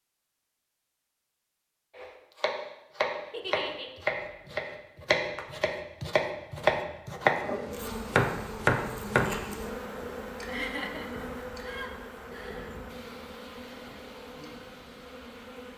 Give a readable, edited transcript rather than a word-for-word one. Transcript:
(no speech)